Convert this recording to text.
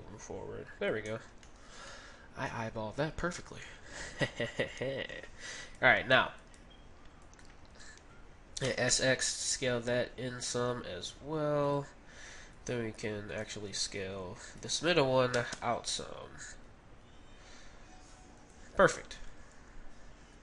Move forward. There we go. I eyeballed that perfectly. Alright, now. SX, scale that in some as well. Then we can actually scale this middle one out some. Perfect.